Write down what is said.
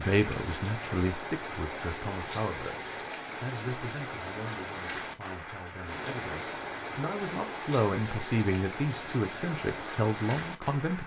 paper was naturally thick with Thomas Howard, as represented the wonders of its clientele down Edinburgh, and I was not slow in perceiving that these two eccentrics held long conventicle